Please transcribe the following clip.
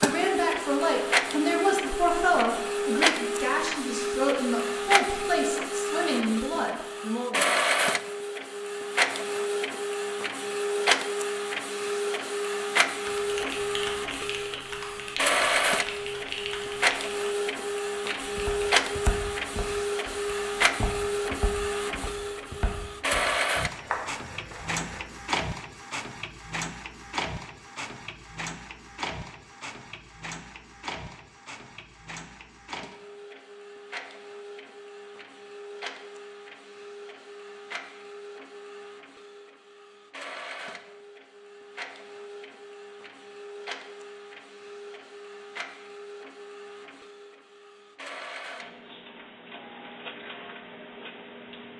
ran back for light, and there was the poor fellow, a great gash in his throat, and the whole place swimming in blood.